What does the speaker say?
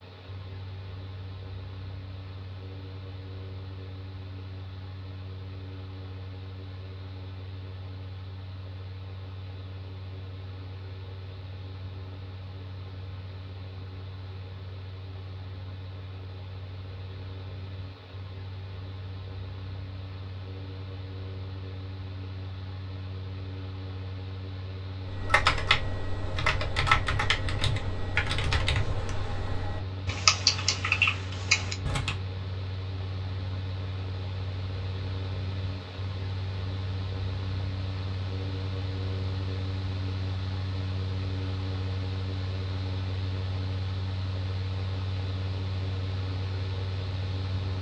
(no speech)